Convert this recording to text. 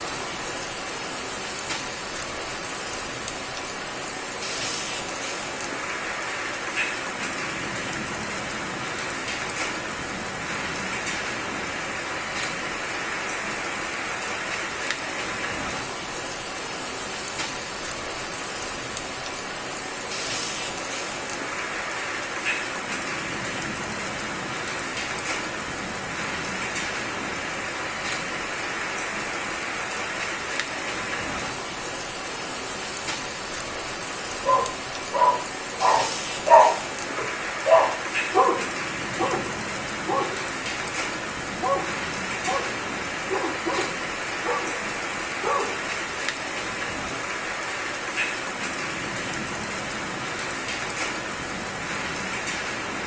(no speech)